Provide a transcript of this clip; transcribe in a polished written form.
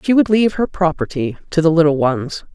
he would leave her property to the little ones.